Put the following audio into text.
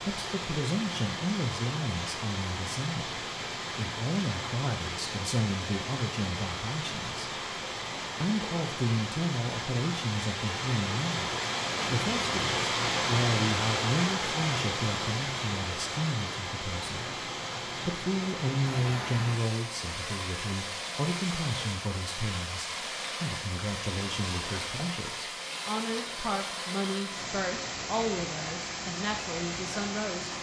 What's the presumption always lies on the other side? In all inquiries concerning the origin of our passions, and of the internal operations of the human mind, the first is where we have no friendship or connection or esteem for the person, but feel only a general sympathy with him or a compassion for his pains, and a congratulation with his pleasures. Honor, park, money, birth, all winners, as naturally as the sun rose.